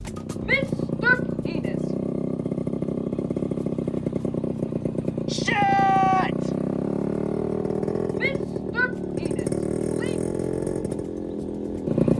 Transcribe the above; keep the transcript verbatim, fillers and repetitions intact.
Mister Penis. Shit! Mister Penis, please.